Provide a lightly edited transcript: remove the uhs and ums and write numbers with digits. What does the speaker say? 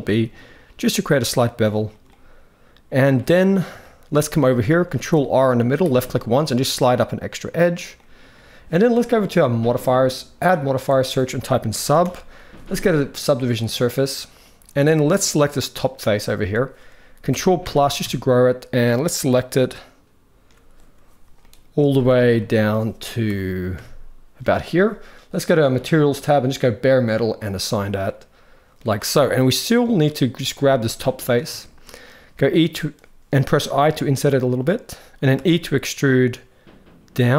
B, just to create a slight bevel. And then let's come over here, Control R in the middle, left click once and just slide up an extra edge. And then let's go over to our modifiers, add modifier search and type in sub. Let's get a subdivision surface. And then let's select this top face over here. Control plus just to grow it, and let's select it all the way down to about here. Let's go to our materials tab and just go bare metal and assign that like so. And we still need to just grab this top face, go E to and press I to inset it a little bit, and then E to extrude down.